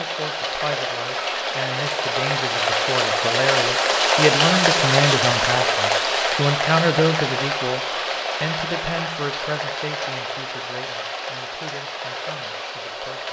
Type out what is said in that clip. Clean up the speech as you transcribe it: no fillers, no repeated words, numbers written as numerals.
Force's private life, and amidst the dangers of the court of Galerius, he had learned to command his own passions, to encounter those of his equal, and to depend for his present safety and future greatness on the prudence and firmness of his person.